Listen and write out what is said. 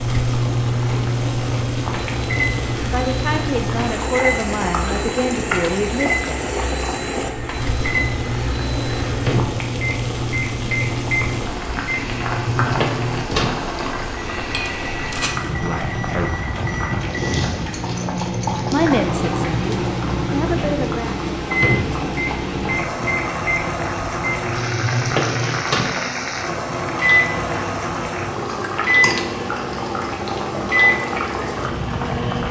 By the time he had gone 1/4 of a mile, I began to fear he had missed it. "My men," said Sandy, "I have a bit of a graft."